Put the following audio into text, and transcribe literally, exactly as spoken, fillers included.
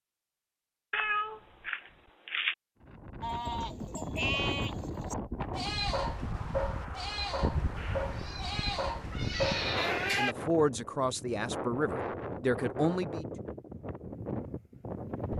In the fords across the Asper River, there could only be two.